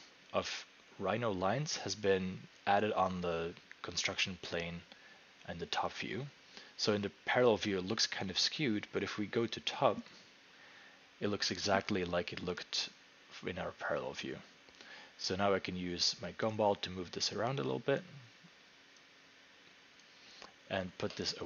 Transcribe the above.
of Rhino lines has been added on the construction plane and the top view. So in the parallel view it looks kind of skewed, but if we go to top, it looks exactly like it looked in our parallel view. So now I can use my gumball to move this around a little bit and put this